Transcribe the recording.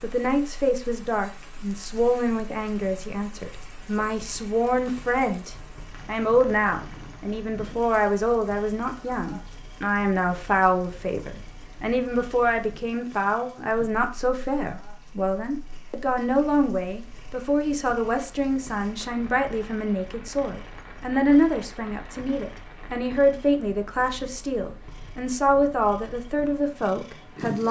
But the knight's face was dark and swollen with anger as he answered: "My sworn friend, I am old now, and even before I was old I was not young. I am now foul of favour, and even before I became foul I was not so fair. Well then?" He had gone no long way before he saw the westering sun shine brightly from a naked sword, and then another sprang up to meet it, and he heard faintly the clash of steel, and saw withal that the third of the folk had